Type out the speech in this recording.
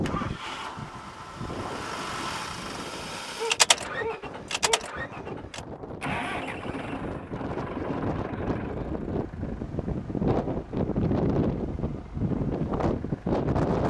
(no speech)